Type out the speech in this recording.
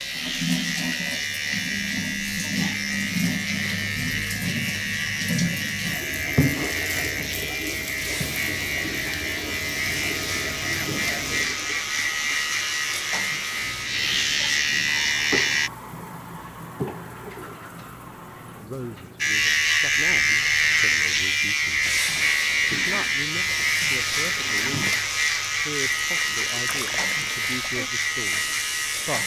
Roses stuck now, it's not remembered to a perfectly clearest possible idea of the beauty of the storm, but